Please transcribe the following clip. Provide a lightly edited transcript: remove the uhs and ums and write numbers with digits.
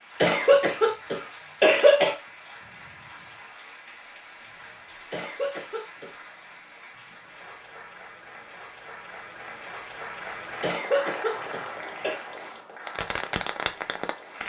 (no speech)